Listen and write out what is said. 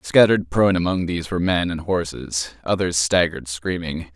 Scattered prone among these were men and horses. Others staggered, screaming.